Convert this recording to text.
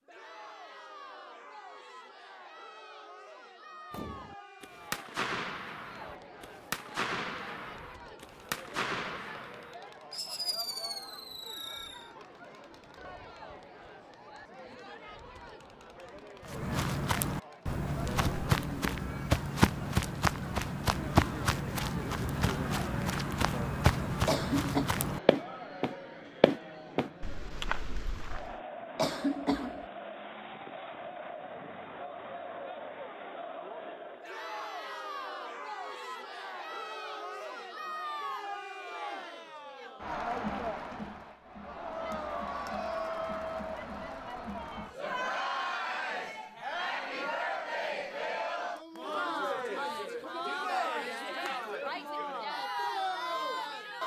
(no speech)